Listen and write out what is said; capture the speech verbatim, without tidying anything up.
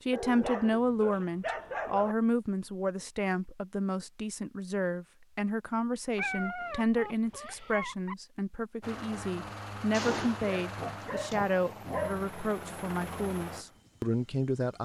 She attempted no allurement. All her movements wore the stamp of the most decent reserve, and her conversation, tender in its expressions and perfectly easy, never conveyed the shadow of a reproach for my coolness. Children came to that